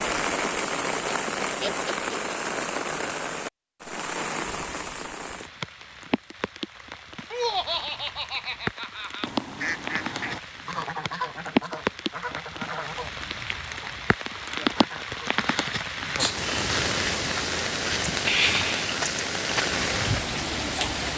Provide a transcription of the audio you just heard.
(no speech)